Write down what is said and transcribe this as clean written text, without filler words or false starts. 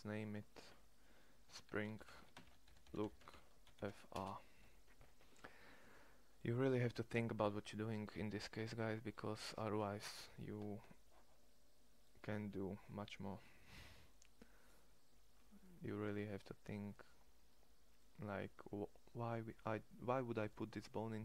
name it Spring Look FA. You really have to think about what you're doing in this case, guys, because otherwise you can do much more. You really have to think like, why would I put this bone in